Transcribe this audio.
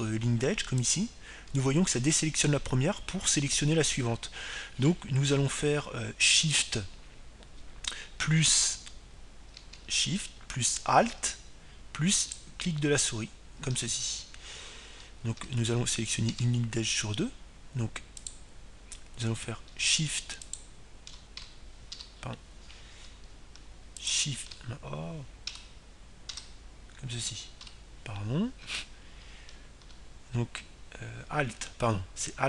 ligne d'edge, comme ici, nous voyons que ça désélectionne la première pour sélectionner la suivante. Donc nous allons faire Shift plus Alt plus clic de la souris, comme ceci. Donc nous allons sélectionner une ligne d'edge sur 2. Donc nous allons faire Shift comme ceci. Donc c'est Alt